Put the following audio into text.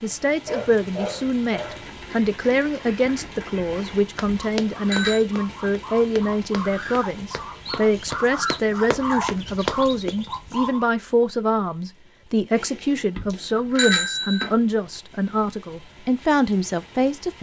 The States of Burgundy soon met, and declaring against the clause which contained an engagement for alienating their province, they expressed their resolution of opposing, even by force of arms, the execution of so ruinous and unjust an article, and found himself face to face